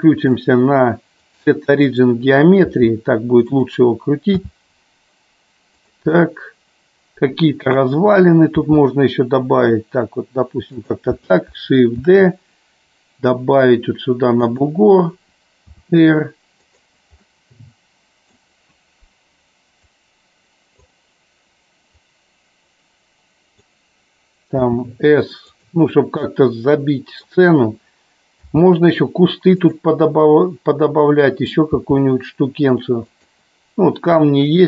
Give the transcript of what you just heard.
крутимся на Set Origin геометрии. Так будет лучше его крутить. Так. Какие-то развалины тут можно еще добавить. Так вот, допустим, как-то так. Shift-D. Добавить вот сюда на бугор. R. Там S. Ну, чтобы как-то забить сцену. Можно еще кусты тут подобавлять. Еще какую-нибудь штукенцию. Ну, вот камни есть.